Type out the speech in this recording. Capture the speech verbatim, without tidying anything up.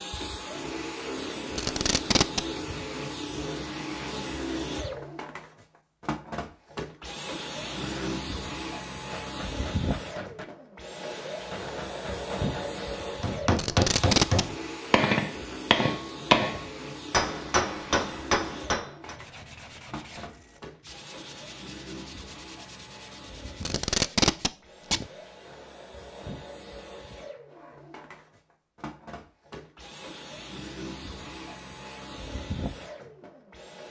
(no speech)